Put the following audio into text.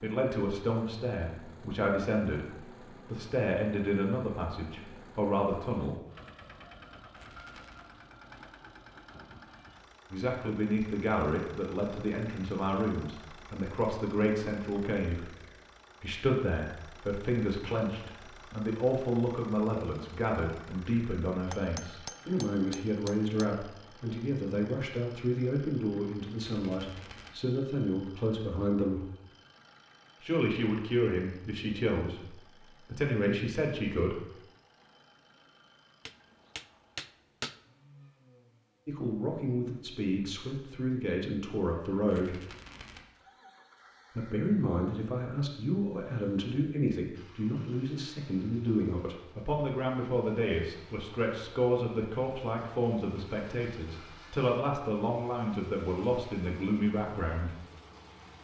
It led to a stone stair, which I descended. The stair ended in another passage, or rather tunnel, exactly beneath the gallery that led to the entrance of our rooms, and across the great central cave. She stood there, her fingers clenched, and the awful look of malevolence gathered and deepened on her face. In a moment he had raised her up, and together they rushed out through the open door into the sunlight, Sir Nathaniel close behind them. Surely she would cure him if she chose. At any rate, she said she could. The vehicle, rocking with its speed, swept through the gate and tore up the road. Now bear in mind that if I ask you or Adam to do anything, do not lose a second in the doing of it. Upon the ground before the dais were stretched scores of the corpse-like forms of the spectators, till at last the long lines of them were lost in the gloomy background.